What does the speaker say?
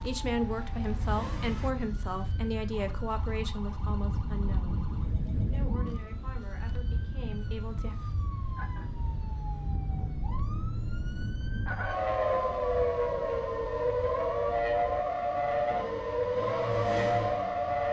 Each man worked by himself and for himself, and the idea of cooperation was almost unknown. No ordinary farmer ever became able to